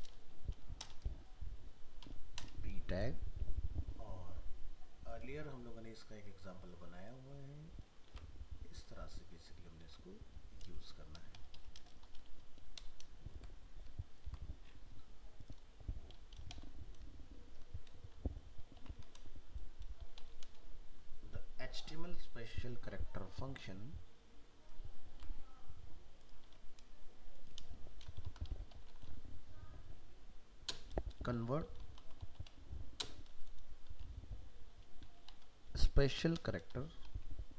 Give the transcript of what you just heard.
p tag, और earlier हम लोगों ने इसका एक एग्जांपल बनाया हुआ है। इस तरह से बेसिकली हमने इसको यूज़ करना है। The HTML special character function convert special character